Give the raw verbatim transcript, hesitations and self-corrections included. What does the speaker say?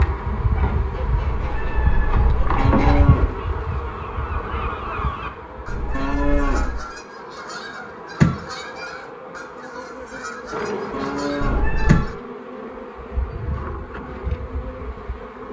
(no speech)